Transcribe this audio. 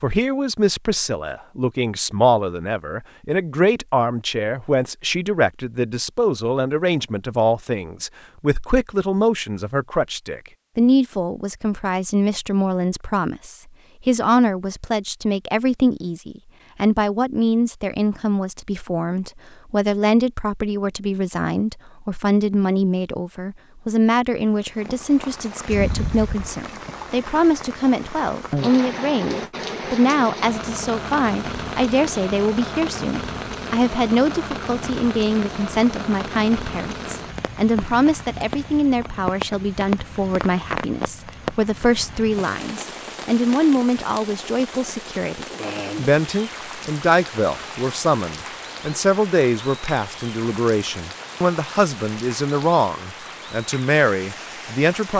For here was Miss Priscilla, looking smaller than ever, in a great armchair whence she directed the disposal and arrangement of all things, with quick little motions of her crutch-stick. The needful was comprised in Mr. Morland's promise. His honor was pledged to make everything easy, and by what means their income was to be formed, whether landed property were to be resigned, or funded money made over, was a matter in which her disinterested spirit took no concern. They promised to come at 12, only it rained. But now, as it is so fine, I dare say they will be here soon. I have had no difficulty in gaining the consent of my kind parents, and am promised that everything in their power shall be done to forward my happiness, were the first 3 lines, and in one moment all was joyful security. Bentinck and Dykvelt were summoned, and several days were passed in deliberation. When the husband is in the wrong, and to marry, the enterprise